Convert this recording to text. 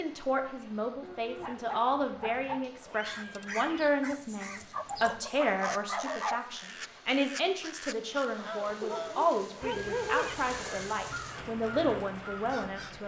contort his mobile face into all the varying expressions of wonder and dismay, of terror or stupefaction, and his entrance to the children's ward was always greeted with outcries of delight when the little ones were well enough to